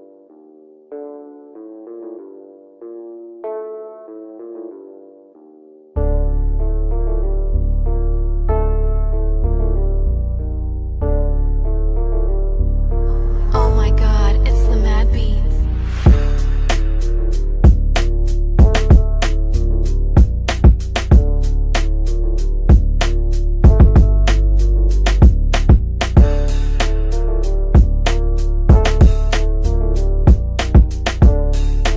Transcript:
(no speech)